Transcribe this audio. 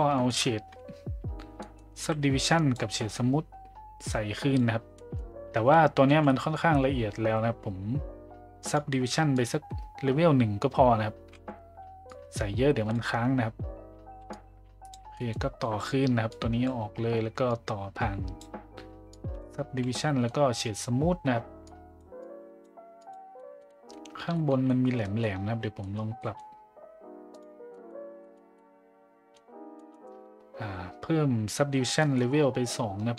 ก็เอาเฉด subdivision กับเฉดสมูทใส่ขึ้นนะครับแต่ว่าตัวนี้มันค่อนข้างละเอียดแล้วนะครับผม subdivision ไปสักเลเวล1ก็พอนะครับใส่เยอะเดี๋ยวมันค้างนะครับโอเคก็ต่อขึ้นนะครับตัวนี้ออกเลยแล้วก็ต่อผ่าน subdivision แล้วก็เฉดสมูทนะครับข้างบนมันมีแหลมๆนะครับเดี๋ยวผมลองปรับเพิ่ม subdivision level ไป2นะ